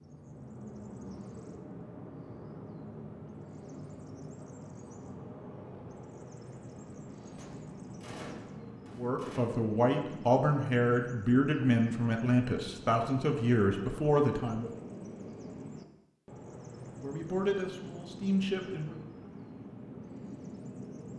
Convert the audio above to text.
Work of the white, auburn-haired, bearded men from Atlantis, thousands of years before the time of... where we boarded a small steamship in